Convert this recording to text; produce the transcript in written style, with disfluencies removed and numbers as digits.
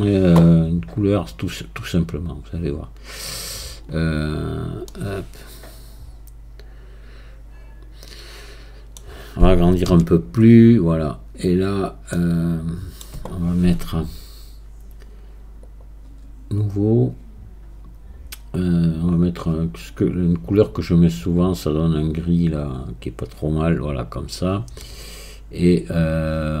une couleur tout simplement, vous allez voir. Hop. On va agrandir un peu plus, voilà. Et là, on va mettre nouveau. On va mettre une couleur que je mets souvent, ça donne un gris là qui est pas trop mal, voilà, comme ça. Et